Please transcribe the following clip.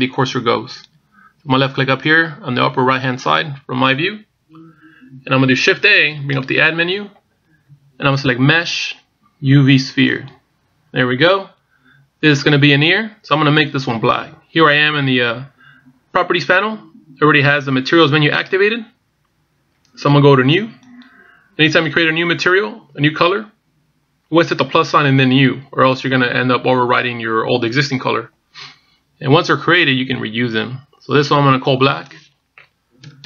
the cursor goes. So I'm going to left click up here on the upper right hand side from my view, and I'm going to do Shift A, bring up the add menu, and I'm going to select Mesh UV Sphere. There we go. This is going to be an ear, so I'm going to make this one black. Here I am in the Properties panel. It already has the Materials menu activated. So I'm going to go to New. Anytime you create a new material, a new color, always set the plus sign and then New, or else you're going to end up overriding your old existing color. And once they're created, you can reuse them. So this one I'm going to call black.